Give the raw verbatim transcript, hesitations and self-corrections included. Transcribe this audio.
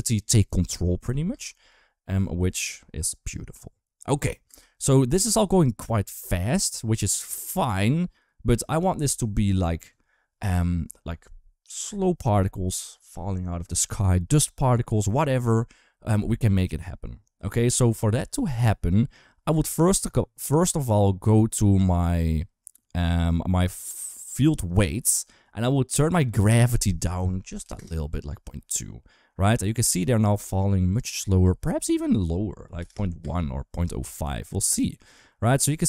take control pretty much, um, which is beautiful. Okay, so this is all going quite fast, which is fine, but I want this to be like, um, like slow particles falling out of the sky, dust particles, whatever. Um, we can make it happen. Okay, so for that to happen, I would first first of all go to my um my field weights, and I will turn my gravity down just a little bit, like zero point two, right? You can see they're now falling much slower, perhaps even lower, like zero point one or zero point zero five. We'll see, right? So you can